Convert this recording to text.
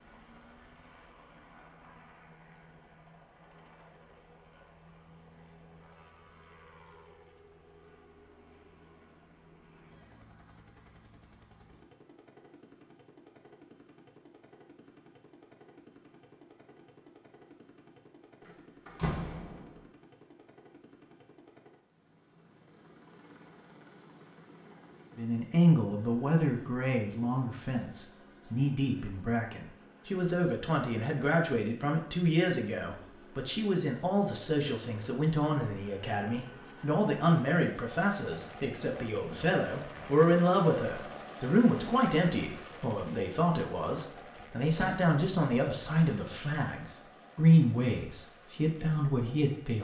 In an angle of the weather-grey long fence, knee-deep in bracken. She was over 20 and had graduated from it 2 years ago, but she was in all the social things that went on in the academy, and all the unmarried professors, except the old fellow, were in love with her. The room was quite empty, or they thought it was, and they sat down just on the other side of the flags. Green ways. She had found what he had failed